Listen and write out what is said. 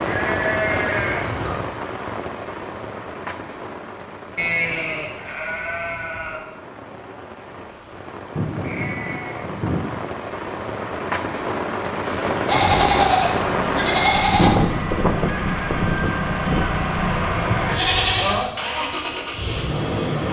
(no speech)